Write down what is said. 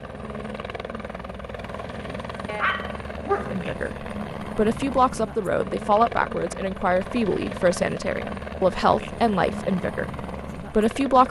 But a few blocks up the road, they fall out backwards and inquire feebly for a sanitarium, full of health and life and vigor. But a few blocks